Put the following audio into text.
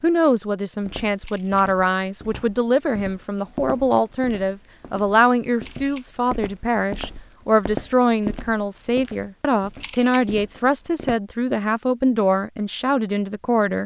Who knows whether some chance would not arise which would deliver him from the horrible alternative of allowing Ursule's father to perish, or of destroying the Colonel's saviour? Cut off, Thénardier thrust his head through the half open door and shouted into the corridor.